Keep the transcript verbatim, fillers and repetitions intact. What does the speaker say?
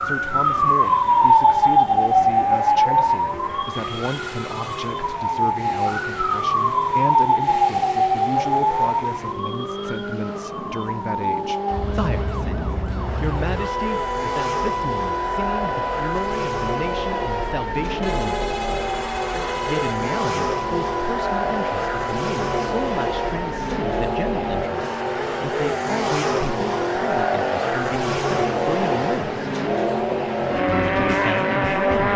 Sir Thomas More, who succeeded Wolsey as Chancellor, was at once an object deserving our compassion and an instance of the usual progress of men's sentiments during that age. "Sire," said he, "your Majesty is at this moment singing the glory of the nation and the salvation of England." Yet in reality those personal interests of the men so much transcend the general interests, that they always prevent the public interest from being served during the moments. Take the account of William